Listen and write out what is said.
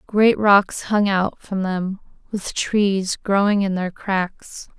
Great rocks hung out from them, with trees growing in their cracks.